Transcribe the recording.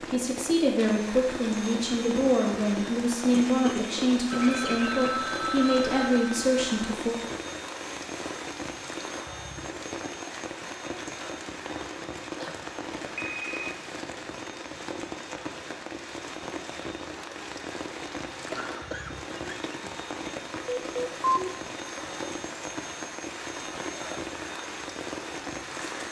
He succeeded very quickly in reaching the door when, loosening one of the chains from his ankle, he made every exertion to fall.